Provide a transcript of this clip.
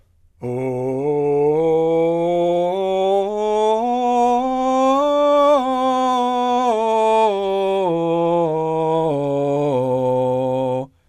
(no speech)